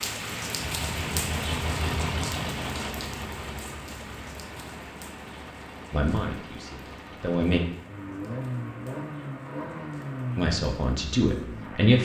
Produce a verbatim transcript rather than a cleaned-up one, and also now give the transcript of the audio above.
My mind, you see, though I make myself want to do it, and yet